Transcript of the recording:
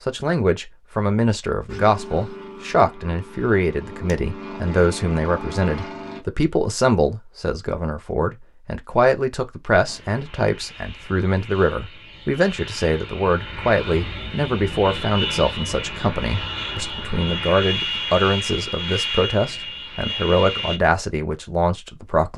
Such language from a minister of the gospel shocked and infuriated the committee and those whom they represented. The people assembled, says Governor Ford, and quietly took the press and types and threw them into the river. We venture to say that the word quietly never before found itself in such company. Just between the guarded utterances of this protest and heroic audacity which launched the proclamation